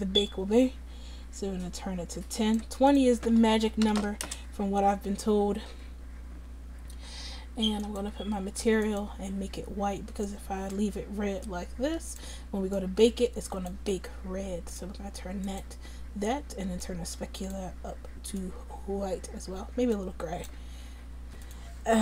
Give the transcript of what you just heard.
the bake will be. So we're going to turn it to 10. 20 is the magic number from what I've been told. And I'm going to put my material and make it white, because if I leave it red like this, when we go to bake it, it's going to bake red. So we're going to turn that and then turn the specular up to white as well, maybe a little gray.